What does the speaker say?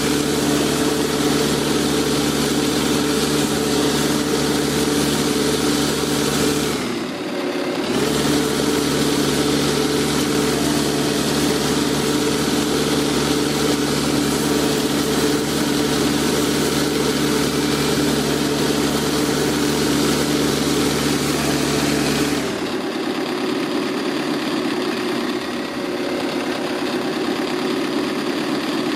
(no speech)